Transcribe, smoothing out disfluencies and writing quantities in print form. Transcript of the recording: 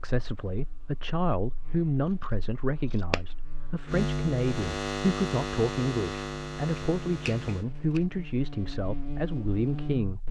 Successively, a child whom none present recognized, a French-Canadian who could not talk English, and a portly gentleman who introduced himself as William King.